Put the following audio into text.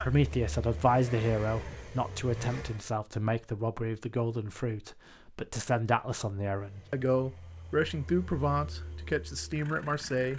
Prometheus had advised the hero not to attempt himself to make the robbery of the golden fruit, but to send Atlas on the errand. I go rushing through Provence to catch the steamer at Marseille,